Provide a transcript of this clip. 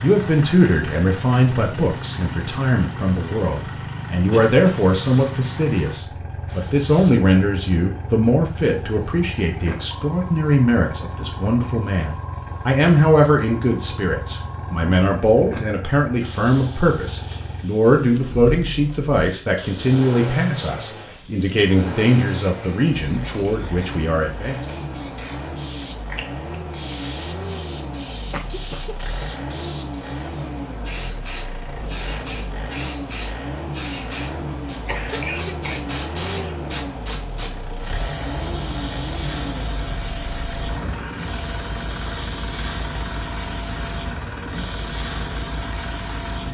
You have been tutored and refined by books and retirement from the world, and you are therefore somewhat fastidious. But this only renders you the more fit to appreciate the extraordinary merits of this wonderful man. I am, however, in good spirits. My men are bold and apparently firm of purpose, nor do the floating sheets of ice that continually pass us, indicating the dangers of the region toward which we are advancing.